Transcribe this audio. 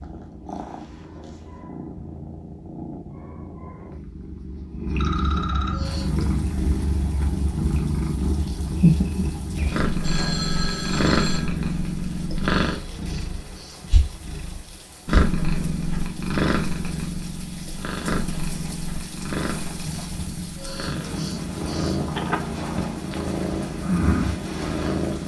(no speech)